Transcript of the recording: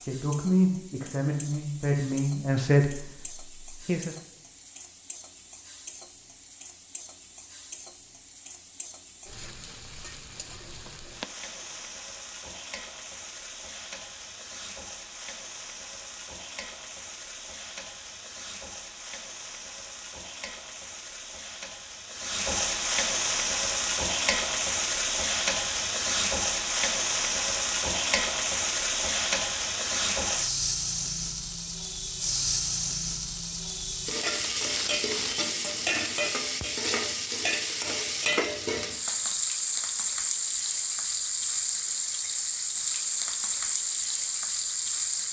He took me, examined me, fed me, and said, "Jesus,